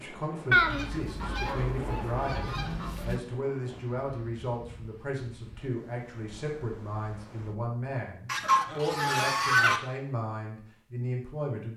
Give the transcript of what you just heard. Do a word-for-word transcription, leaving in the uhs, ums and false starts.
Conflict exists between different writers as to whether this duality results from the presence of two actually separate minds in the one man, or in the action of the same mind in the employment of